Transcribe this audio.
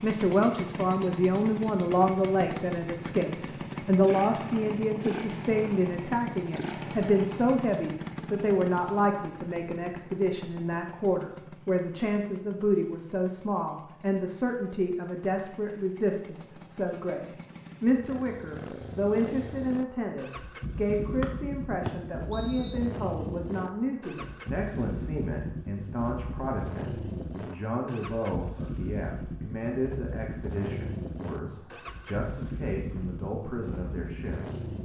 Mr. Welch's farm was the only one along the lake that had escaped, and the loss the Indians had sustained in attacking it had been so heavy that they were not likely to make an expedition in that quarter, where the chances of booty were so small and the certainty of a desperate resistance so great. Mr. Wicker, though interested and attentive, gave Chris the impression that what he had been told was not new to him. An excellent seaman and staunch Protestant, Jean Ribault of Dieppe, commanded the expedition. Justice Kate from the dull prison of their ships